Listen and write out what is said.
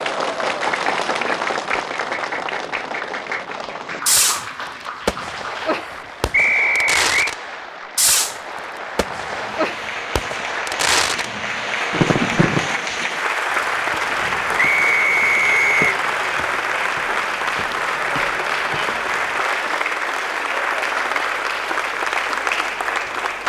(no speech)